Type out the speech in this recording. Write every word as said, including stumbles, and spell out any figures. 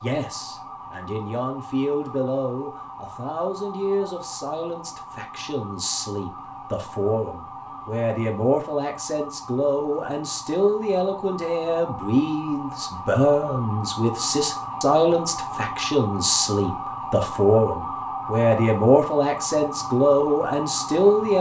Yes, and in yon field below, a thousand years of silenced factions sleep, the Forum, where the immortal accents glow, and still the eloquent air breathes, burns with silenced factions sleep, the Forum, where the immortal accents glow, and still the